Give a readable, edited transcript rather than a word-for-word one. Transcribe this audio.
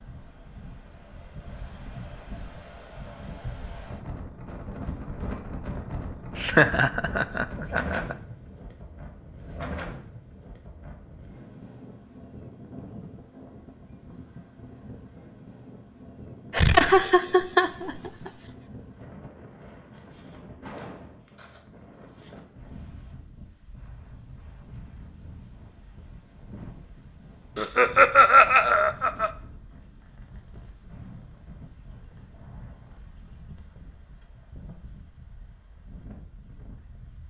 (no speech)